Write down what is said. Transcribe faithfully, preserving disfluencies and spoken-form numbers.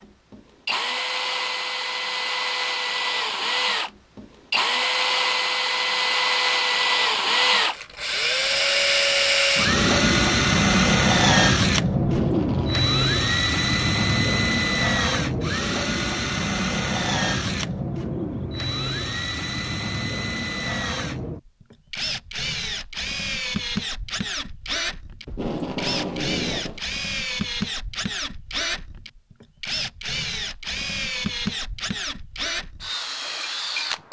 (no speech)